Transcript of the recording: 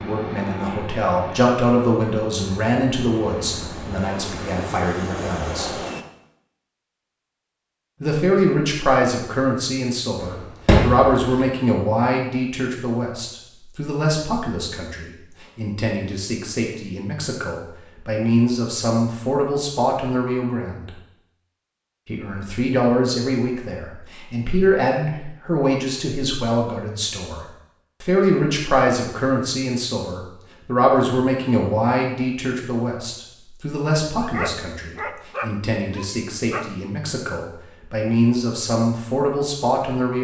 Workmen in the hotel jumped out of the windows and ran into the woods, and the knights began firing their guns. The very rich prize of currency and silver, the robbers were making a wide detour to the west, through the less populous country, intending to seek safety in Mexico by means of some fordable spot on the Rio Grande. He earned $3 every week there, and Peter added her wages to his well-guarded store. Very rich prize of currency and silver, the robbers were making a wide detour to the west, through the less populous country, intending to seek safety in Mexico by means of some fordable spot on the Rio